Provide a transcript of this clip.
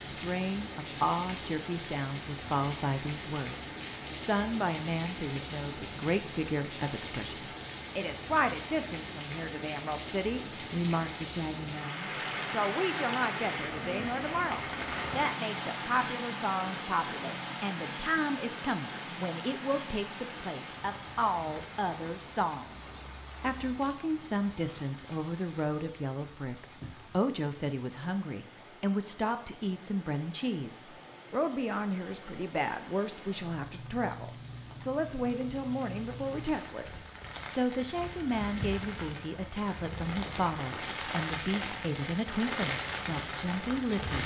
string of awe jerky sounds was followed by these words, sung by a man through his nose with great vigor of expression. "It is quite a distance from here to the Emerald City," remarked the Shaggy Man, "so we shall not get there today nor tomorrow. That makes the popular songs popular, and the time is coming when it will take the place of all other songs." After walking some distance over the road of yellow bricks, Ojo said he was hungry and would stop to eat some bread and cheese. "Road beyond here is pretty bad, worst we shall have to travel, so let's wait until morning before we tackle it." So the Shaggy Man gave Lubusi a tablet from his bottle, and the beast ate it in a twinkling, while Jumpy Lippy